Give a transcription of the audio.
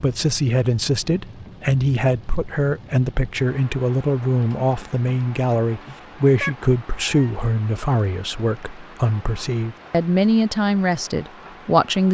but Sissy had insisted, and he had put her and the picture into a little room off the main gallery where she could pursue her nefarious work unperceived. Had many a time rested, watching